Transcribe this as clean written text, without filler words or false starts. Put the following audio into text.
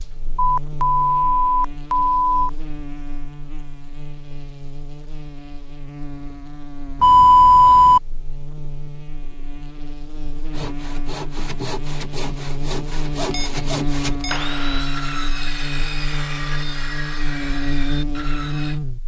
(no speech)